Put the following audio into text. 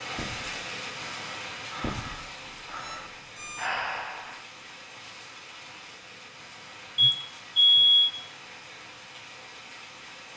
(no speech)